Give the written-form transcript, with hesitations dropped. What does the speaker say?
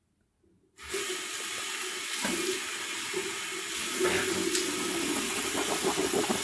(no speech)